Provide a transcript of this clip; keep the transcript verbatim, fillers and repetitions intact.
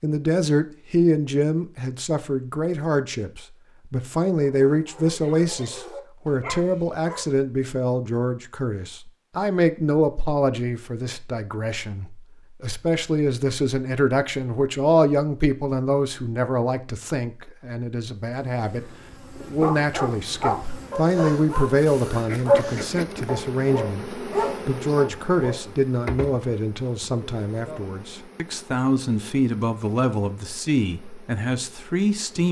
In the desert, he and Jim had suffered great hardships, but finally they reached this oasis where a terrible accident befell George Curtis. I make no apology for this digression, especially as this is an introduction which all young people and those who never like to think, and it is a bad habit, will naturally skip. Finally, we prevailed upon him to consent to this arrangement, but George Curtis did not know of it until some time afterwards. six thousand feet above the level of the sea and has three steam